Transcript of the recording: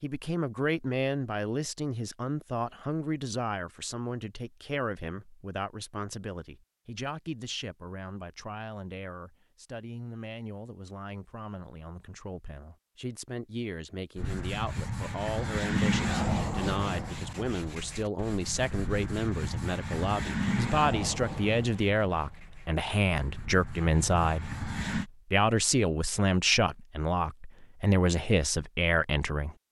He became a great man by listing his unthought, hungry desire for someone to take care of him without responsibility. He jockeyed the ship around by trial and error, studying the manual that was lying prominently on the control panel. She'd spent years making him the outlet for all her ambitions, denied because women were still only second-rate members of medical lobby. His body struck the edge of the airlock, and a hand jerked him inside. The outer seal was slammed shut and locked, and there was a hiss of air entering.